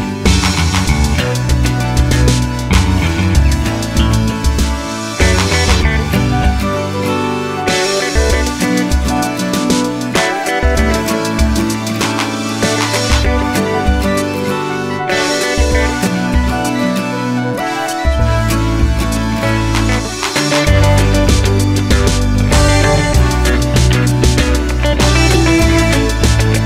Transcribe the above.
(no speech)